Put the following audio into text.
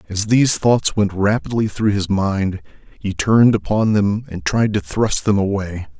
As these thoughts went rapidly through his mind, he turned upon them and tried to thrust them away.